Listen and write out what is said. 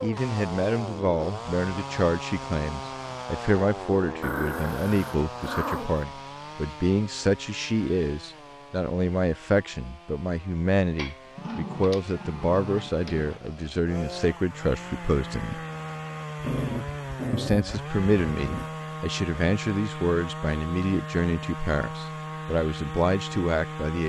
Even had Madame Duval merited the charge she claims, I fear my fortitude would have been unequal to such a part. But being such as she is, not only my affection, but my humanity recoils at the barbarous idea of deserting the sacred trust reposed in me. Circumstances permitted me, I should have answered these words by an immediate journey to Paris, but I was obliged to act by the